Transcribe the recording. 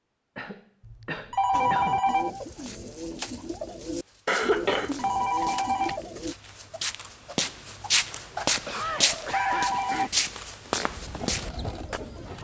(no speech)